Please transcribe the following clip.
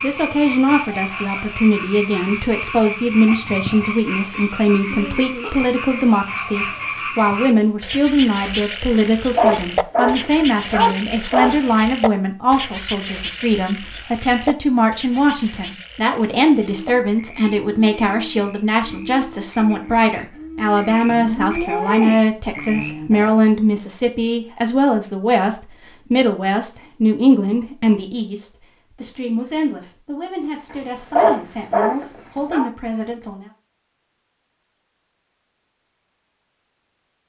This occasion offered us the opportunity again to expose the administration's weakness in claiming complete political democracy while women were still denied their political freedom. On the same afternoon, a slender line of women, also soldiers of freedom, attempted to march in Washington. That would end the disturbance, and it would make our shield of national justice somewhat brighter. Alabama, South Carolina, Texas, Maryland, Mississippi, as well as the West, Middle West, New England, and the East, the stream was endless. The women had stood as silent sentinels, holding the presidential